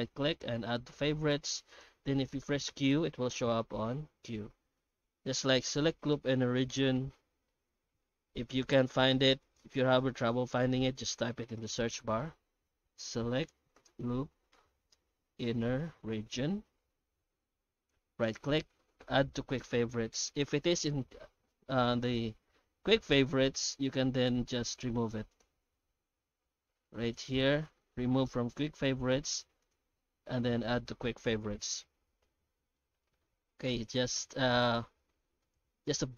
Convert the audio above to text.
right click and add to favorites. Then if you press Q, it will show up on Q. Just like select loop in a region. If you can't find it, if you're having trouble finding it, just type it in the search bar. Select loop inner region. Right click, add to quick favorites. If it is in the quick favorites, you can then just remove it. Right here, remove from quick favorites and then add to quick favorites. Okay, just a